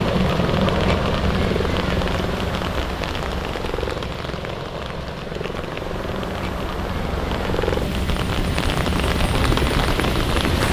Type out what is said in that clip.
(no speech)